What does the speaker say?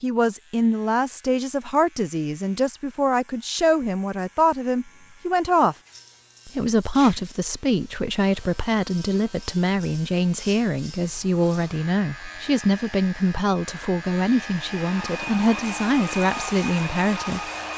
He was in the last stages of heart disease, and just before I could show him what I thought of him, he went off." It was a part of the speech which I had prepared and delivered to Mary in Jane's hearing, as you already know. She has never been compelled to forego anything she wanted, and her desires are absolutely imperative.